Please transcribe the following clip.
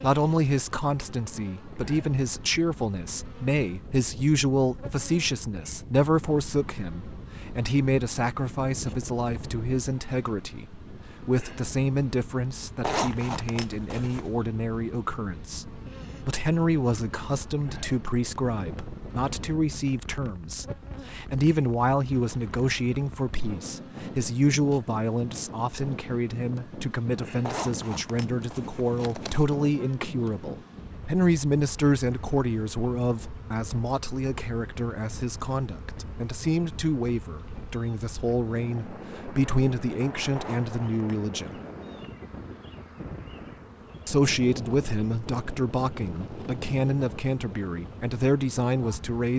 Not only his constancy, but even his cheerfulness, nay, his usual facetiousness, never forsook him, and he made a sacrifice of his life to his integrity, with the same indifference that he maintained in any ordinary occurrence. But Henry was accustomed to prescribe, not to receive terms, and even while he was negotiating for peace, his usual violence often carried him to commit offences which rendered the quarrel totally incurable. Henry's ministers and courtiers were of as motley a character as his conduct, and seemed to waver, during this whole reign, between the ancient and the new religion. Associated with him Dr. Bocking, a canon of Canterbury, and their design was to raise